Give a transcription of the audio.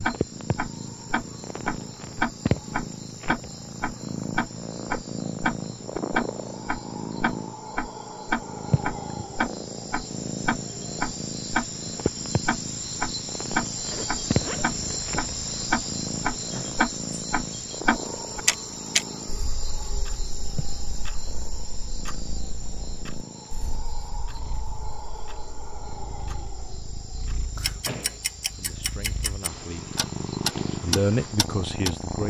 Learn it because he is the great